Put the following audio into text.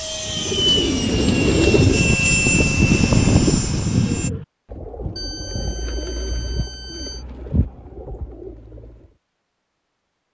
(no speech)